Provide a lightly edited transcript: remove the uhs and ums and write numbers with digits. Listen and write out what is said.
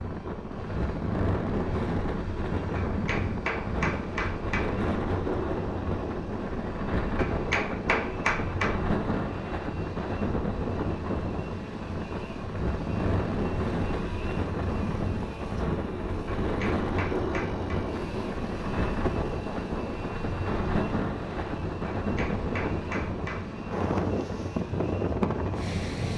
(no speech)